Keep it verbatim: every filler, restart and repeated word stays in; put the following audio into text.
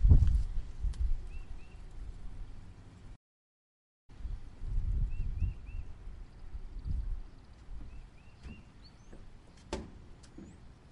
(no speech)